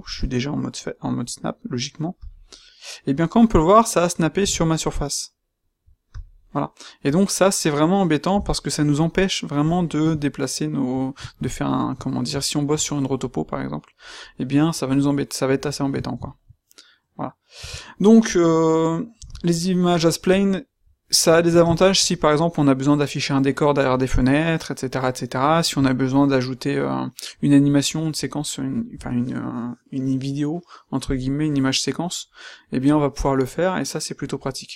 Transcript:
je suis déjà en mode snap, logiquement, et bien comme on peut le voir, ça a snappé sur ma surface. Voilà. Et donc ça, c'est vraiment embêtant parce que ça nous empêche vraiment de déplacer de faire un, comment dire, si on bosse sur une rotopo par exemple, eh bien ça va nous embêter, ça va être assez embêtant quoi. Voilà. Donc les images as plane, ça a des avantages si par exemple on a besoin d'afficher un décor derrière des fenêtres, etc., etc. Si on a besoin d'ajouter une animation, une séquence, une vidéo entre guillemets, une image séquence, eh bien on va pouvoir le faire et ça c'est plutôt pratique.